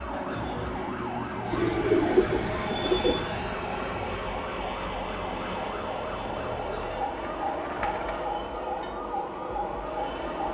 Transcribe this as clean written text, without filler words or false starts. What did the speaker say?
(no speech)